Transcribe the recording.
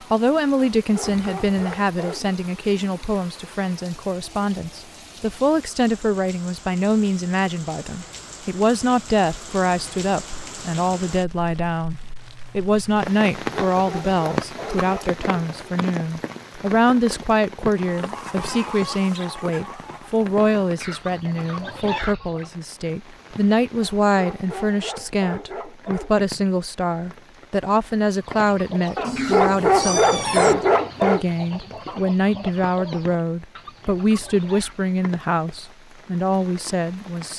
Although Emily Dickinson had been in the habit of sending occasional poems to friends and correspondents, the full extent of her writing was by no means imagined by them. It was not death, for I stood up, and all the dead lie down. It was not night, for all the bells put out their tongues for noon. Around this quiet courtier, obsequious angels wait. Full royal is his retinue, full purple is his state. The night was wide and furnished scant, with but a single star, that often as a cloud it met, blew out itself before. We gained, when night devoured the road, but we stood whispering in the house, and all we said was